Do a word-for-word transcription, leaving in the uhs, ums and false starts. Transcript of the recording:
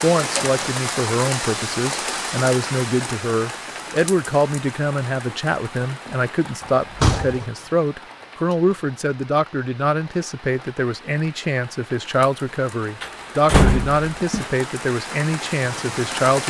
Florence selected me for her own purposes, and I was no good to her. Edward called me to come and have a chat with him, and I couldn't stop cutting his throat. Colonel Rufford said the doctor did not anticipate that there was any chance of his child's recovery. Doctor did not anticipate that there was any chance of his child's